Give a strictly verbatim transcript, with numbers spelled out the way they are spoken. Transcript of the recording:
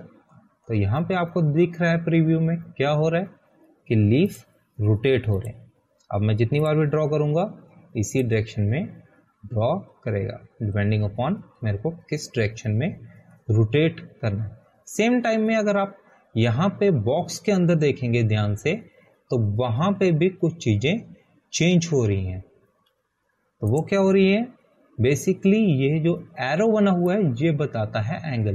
तो यहाँ पे आपको दिख रहा है प्रीव्यू में क्या हो रहा है कि लीफ रोटेट हो रहे हैं। अब मैं जितनी बार भी ड्रॉ करूँगा इसी डायरेक्शन में ड्रॉ करेगा, डिपेंडिंग अपॉन मेरे को किस डायरेक्शन में रोटेट करना है। सेम टाइम में अगर आप यहाँ पे बॉक्स के अंदर देखेंगे ध्यान से तो वहाँ पे भी कुछ चीज़ें चेंज हो रही हैं। तो वो क्या हो रही है, बेसिकली ये जो एरो बना हुआ है ये बताता है एंगल।